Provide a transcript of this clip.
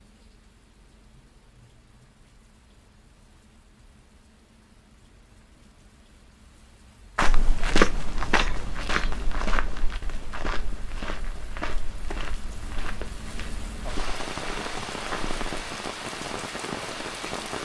(no speech)